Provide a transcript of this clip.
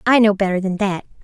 I know better than that.